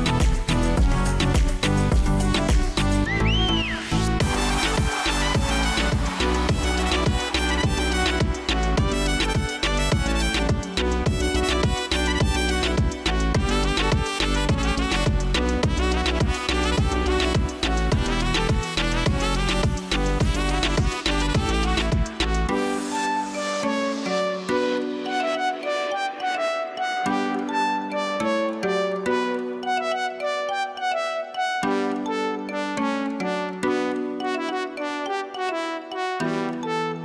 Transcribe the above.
(no speech)